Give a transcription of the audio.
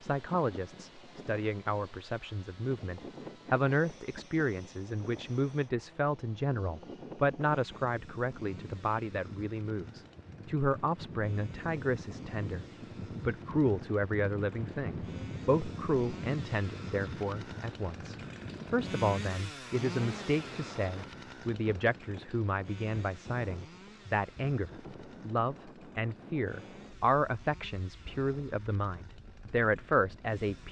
Psychologists, studying our perceptions of movement, have unearthed experiences in which movement is felt in general, but not ascribed correctly to the body that really moves. To her offspring, a tigress is tender, but cruel to every other living thing. Both cruel and tender, therefore, at once. First of all, then, it is a mistake to say, with the objectors whom I began by citing, that anger, love, and fear are affections purely of the mind. There at first, as a